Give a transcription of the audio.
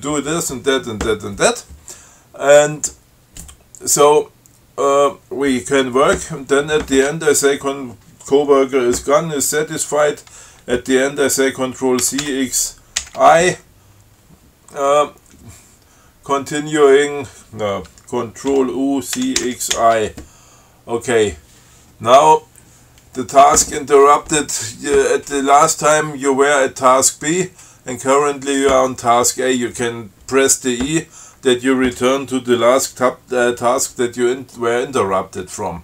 do this and that and that and that. And so we can work, and then at the end I say coworker is gone, is satisfied. At the end I say Control C, X, I, continuing, no, Control U, C, X, I. Okay, now the task interrupted. At the last time you were at task B, and currently you are on task A. You can press the E that you return to the last task that you were interrupted from.